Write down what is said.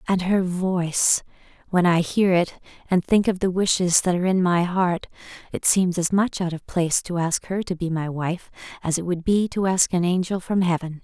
And her voice, when I hear it and think of the wishes that are in my heart, it seems as much out of place to ask her to be my wife as it would be to ask an angel from heaven.